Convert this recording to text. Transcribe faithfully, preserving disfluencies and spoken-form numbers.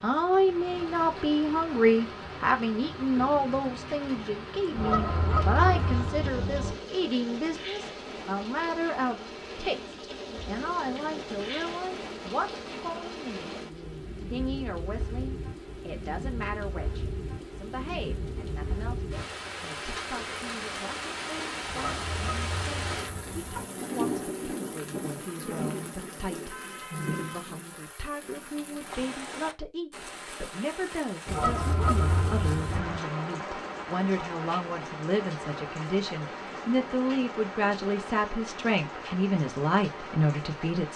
I may not be hungry, having eaten all those things you gave me, but I consider this eating business a matter of taste, and I like to realize what's going in. Singing or whistling, it doesn't matter which. So behave, and nothing else will. He wants to penguin when he's well and tight. The hungry tiger who would baby not to eat, but never does because other than meat. Wondered how long one could live in such a condition, and that the leaf would gradually sap his strength and even his life in order to feed it.